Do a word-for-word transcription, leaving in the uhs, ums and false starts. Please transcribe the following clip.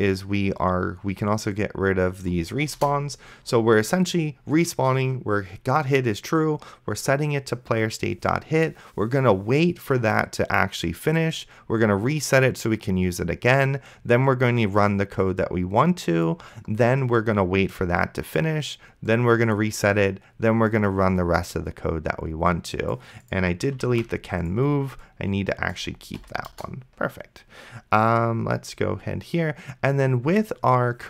is we are we can also get rid of these respawns. So we're essentially respawning where got hit is true. We're setting it to player state dot hit. We're going to wait for that to actually finish. We're going to reset it so we can use it again. Then we're going to run the code that we want to. Then we're going to wait for that to finish. Then we're going to reset it. Then we're going to run the rest of the code that we want to. And I did delete the can move. I need to actually keep that one. Perfect. Um, let's go ahead here. And then with our